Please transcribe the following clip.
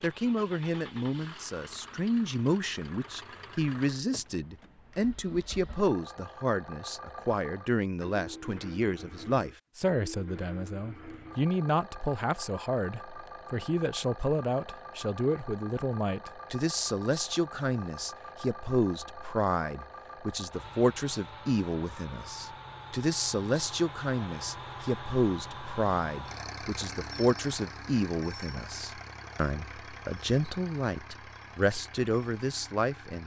There came over him at moments a strange emotion which he resisted and to which he opposed the hardness acquired during the last 20 years of his life. "Sir," said the damoiselle, "you need not to pull half so hard, for he that shall pull it out shall do it with little might." To this celestial kindness he opposed pride, which is the fortress of evil within us. To this celestial kindness he opposed pride, which is the fortress of evil within us. A gentle light rested over this life and